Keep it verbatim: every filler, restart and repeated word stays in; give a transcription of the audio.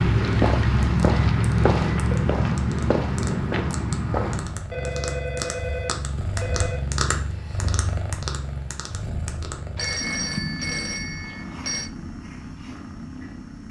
(no speech)